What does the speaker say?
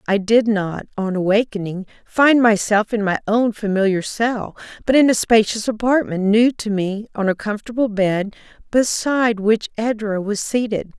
I did not, on awakening, find myself in my own familiar cell, but in a spacious apartment new to me, on a comfortable bed, beside which Edra was seated.